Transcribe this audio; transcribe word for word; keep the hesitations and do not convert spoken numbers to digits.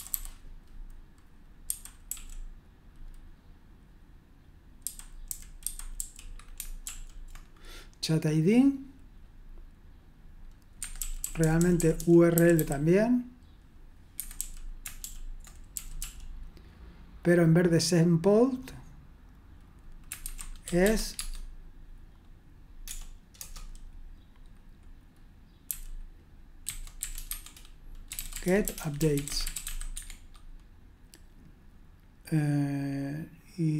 Chat I D. Realmente U R L también. Pero en vez de sampled es get updates. Eh, y